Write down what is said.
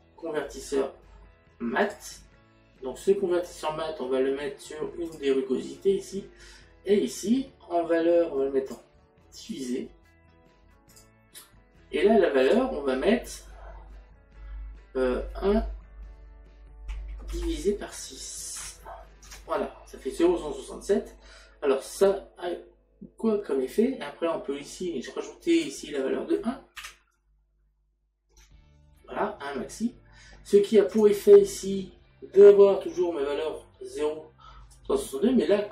convertisseur mat. Donc ce convertisseur mat, on va le mettre sur une des rugosités ici. Et ici, en valeur, on va le mettre en divisé. Et là, la valeur, on va mettre 1 divisé par 6. Voilà, ça fait 0,167. Alors ça a quoi comme effet? Après, on peut ici rajouter ici la valeur de 1. Voilà, 1 maxi. Ce qui a pour effet ici d'avoir toujours ma valeur 0,162, mais là,